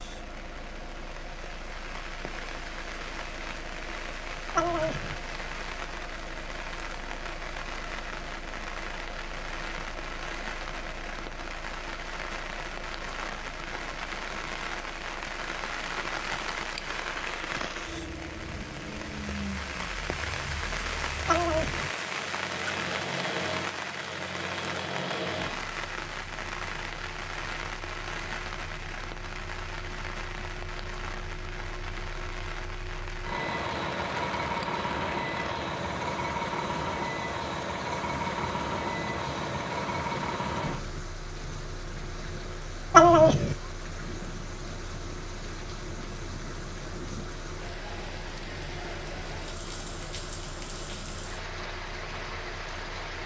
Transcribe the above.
(no speech)